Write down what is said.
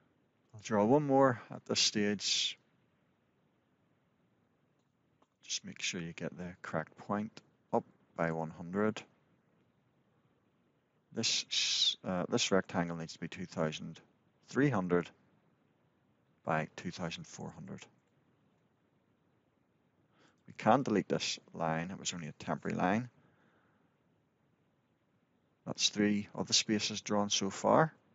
I'll draw one more at this stage. Just make sure you get the correct point. Up by 100. This rectangle needs to be 2,300 by 2,400. We can delete this line. It was only a temporary line. That's 3 of the spaces drawn so far.